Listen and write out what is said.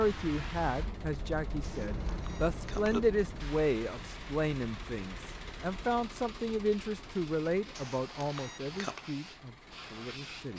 Dorothy had, as Jackie said, the splendidest way of splainin' things, and found something of interest to relate about almost every street of the little city.